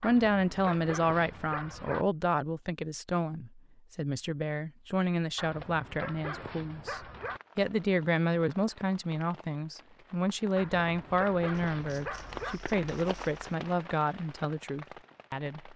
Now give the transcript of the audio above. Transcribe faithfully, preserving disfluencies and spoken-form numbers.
"Run down and tell him it is all right, Franz, or old Dodd will think it is stolen," said Mister Bear, joining in the shout of laughter at Nan's coolness. Yet the dear grandmother was most kind to me in all things, and when she lay dying far away in Nuremberg, she prayed that little Fritz might love God and tell the truth. Added,